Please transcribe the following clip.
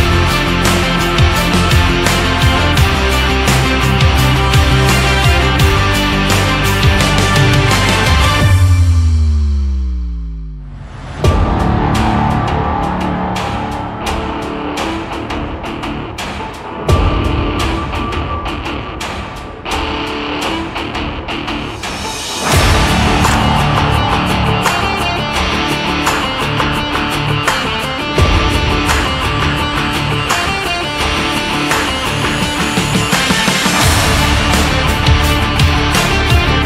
(no speech)